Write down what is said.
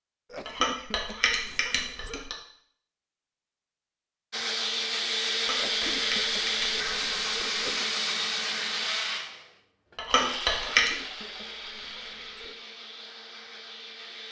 (no speech)